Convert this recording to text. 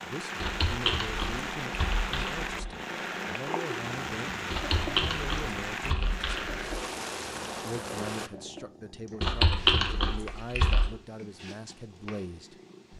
Wolf Larned had struck the table sharply, and the eyes that looked out of his mask had blazed.